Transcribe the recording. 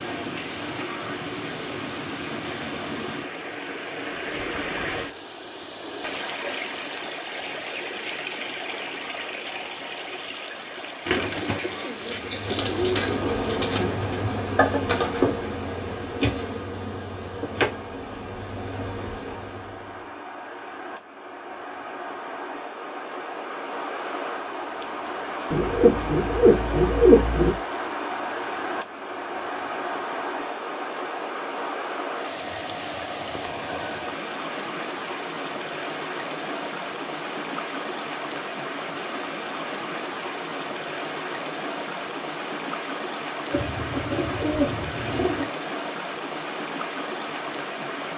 (no speech)